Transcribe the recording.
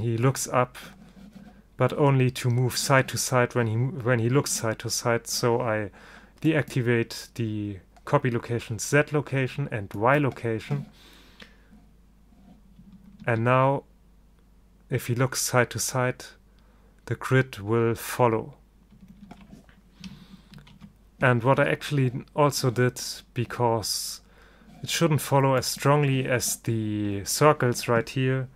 He looks up, but only to move side to side when he looks side to side. So I deactivate the copy location Z location and Y location. And now, if he looks side to side, the grid will follow. And what I actually also did, because it shouldn't follow as strongly as the circles right here,